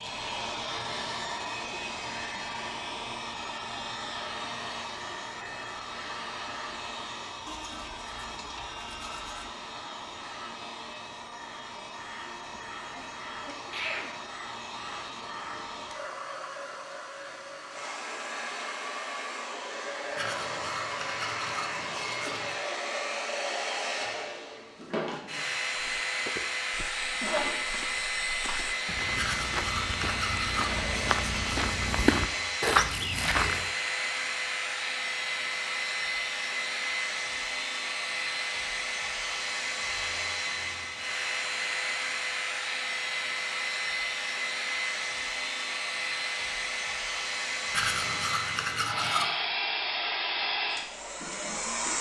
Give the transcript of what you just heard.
(no speech)